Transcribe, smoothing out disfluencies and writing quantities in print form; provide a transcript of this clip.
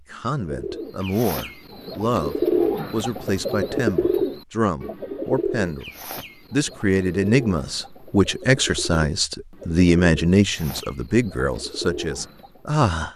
convent, amour, love, was replaced by tempo, drum, or pendule. This created enigmas, which exercised the imaginations of the big girls, such as, ah,